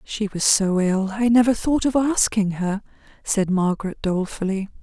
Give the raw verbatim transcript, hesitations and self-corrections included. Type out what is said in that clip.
"She was so ill, I never thought of asking her," said Margaret dolefully.